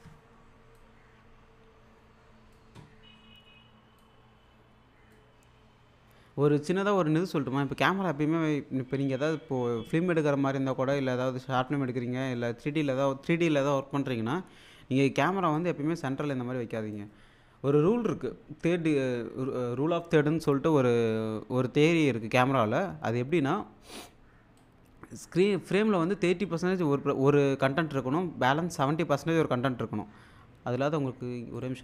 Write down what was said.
ஒரு சின்னதா ஒரு இது சொல்லட்டுமா? இப்போ கேமரா எப்பயுமே இப்போ நீங்க ஏதாவது இப்போ ஃபிலிம் எடுக்கிற மாரி இருந்தா கூட, இல்ல ஏதாவது ஷார்ட் ஃபிலிம் எடுக்கிறீங்க, இல்ல 3Dல ஏதாவது ஒர்க் பண்றீங்கன்னா, நீங்க கேமரா வந்து எப்பயுமே சென்டர்ல இந்த மாரி வைக்காதீங்க. ஒரு ரூல் இருக்கு. ரூல் ஆஃப் தேர்டுன்னு சொல்லிட்டு ஒரு தியரி இருக்கு கேமரால. அது எப்படின்னா, ஃப்ரேம்ல வந்து 30% ஒரு கன்டென்ட் இருக்கணும். பேலன்ஸ் 70% ஒரு கன்டென்ட் இருக்கணும். அது இல்லாத உங்களுக்கு ஒரு நிமிஷம்